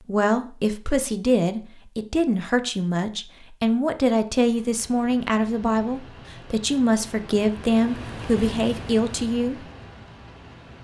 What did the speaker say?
Well, if Pussy did, it didn't hurt you much. And what did I tell you this morning out of the Bible? That you must forgive them who behave ill to you?